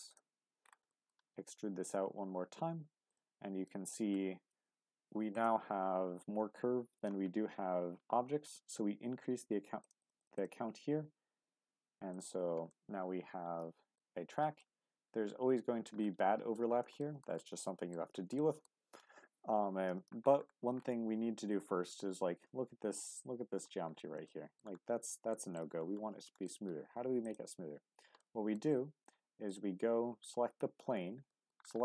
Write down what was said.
let's extrude this out one more time, and you can see we now have more curve than we do have objects, so we increase the count here, and so now we have a track. There's always going to be bad overlap here. That's just something you have to deal with. But one thing we need to do first is like look at this geometry right here. Like that's a no-go. We want it to be smoother. How do we make it smoother? What we do is we go select the plane,